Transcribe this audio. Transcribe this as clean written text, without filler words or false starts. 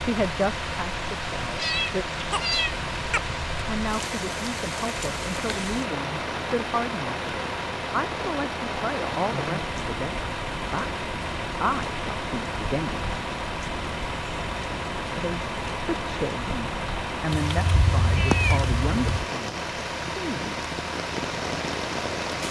She had just passed the cell, and now she was weak and helpless until the new wound stood hard enough. I feel like she played all the rest of the day, but I thought she was beginning. There's 6 children, and the next 5 would call the youngest one.